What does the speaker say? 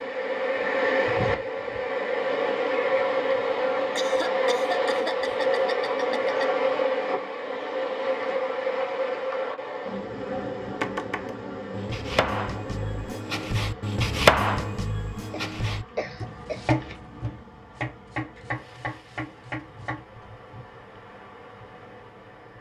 (no speech)